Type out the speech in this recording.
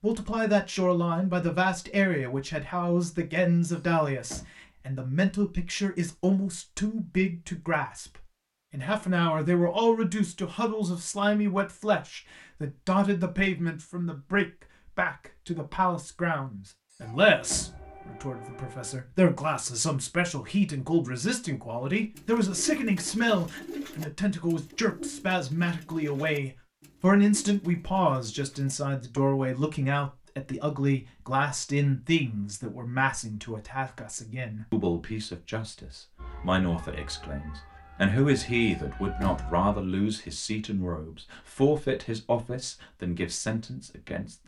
Multiply that shoreline by the vast area which had housed the Gens of Dalius, and the mental picture is almost too big to grasp. In half an hour they were all reduced to huddles of slimy wet flesh that dotted the pavement from the break back to the palace grounds. Unless, retorted the professor, their glass has some special heat and cold-resisting quality. There was a sickening smell, and the tentacle was jerked spasmodically away. For an instant we paused just inside the doorway, looking out at the ugly, glassed-in things that were massing to attack us again. Noble piece of justice, mine author exclaims. And who is he that would not rather lose his seat and robes, forfeit his office, than give sentence against